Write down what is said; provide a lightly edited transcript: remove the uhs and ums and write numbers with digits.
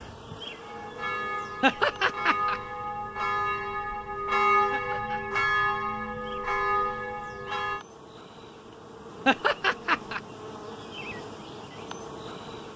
(no speech)